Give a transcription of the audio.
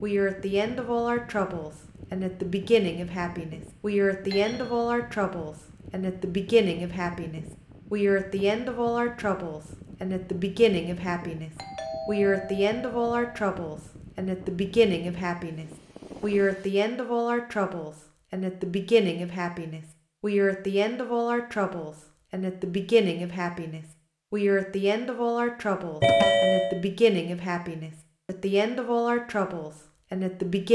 We are at the end of all our troubles and at the beginning of happiness. We are at the end of all our troubles and at the beginning of happiness. We are at the end of all our troubles and at the beginning of happiness. We are at the end of all our troubles and at the beginning of happiness. We are at the end of all our troubles and at the beginning of happiness. We are at the end of all our troubles and at the beginning of happiness. We are at the end of all our troubles and at the beginning of happiness. At the end of all our troubles and at the beginning